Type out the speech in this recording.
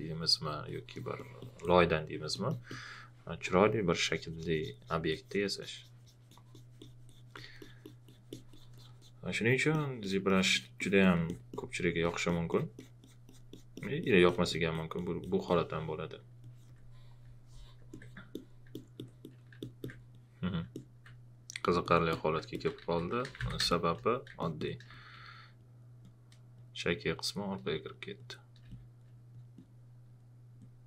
deymizmi yoki bir loydan deymizmi, chiroyli bir shaklli obyektda yasash. Shuning uchun ZBrush juda ham ko'pchilikga yoqishi mumkin. Yoqmasligi ham mumkin. Bu holatdan bo'ladi. Qiziqarli holatga kelib qoldi. Sababi oddiy. Shakl qismi orqaga kirib ketdi.